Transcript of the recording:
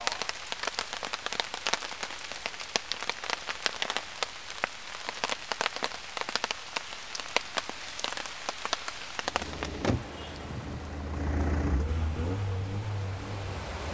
(no speech)